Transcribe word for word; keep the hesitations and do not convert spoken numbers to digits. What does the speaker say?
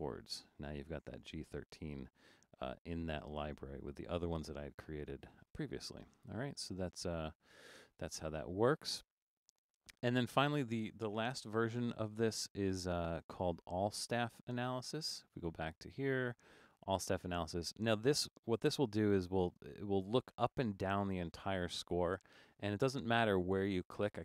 chords. Now you've got that G thirteen uh, in that library with the other ones that I had created previously. All right, so that's uh, that's how that works. And then finally, the, the last version of this is uh, called All Staff Analysis. If we go back to here, All Staff Analysis. Now this, what this will do is we'll, it will look up and down the entire score, and it doesn't matter where you click. I